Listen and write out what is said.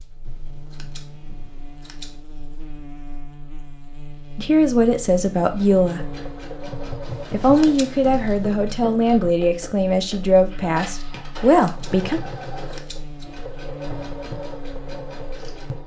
Here is what it says about Beulah. If only you could have heard the hotel landlady exclaim as she drove past, "Well, Beacom."